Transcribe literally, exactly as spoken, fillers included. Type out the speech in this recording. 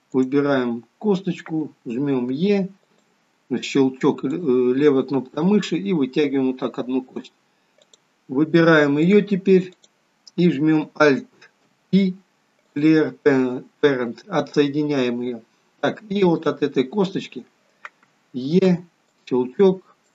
выбираем косточку, жмем Е, щелчок левой кнопкой мыши и вытягиваем вот так одну кость. Выбираем ее теперь и жмем Alt и Clear Parent, отсоединяем ее. Так, и вот от этой косточки Е, щелчок,